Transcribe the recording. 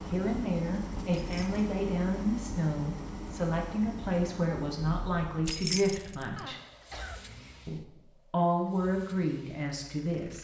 Here and there a family lay down in the snow, selecting a place where it was not likely to drift much. All were agreed as to this.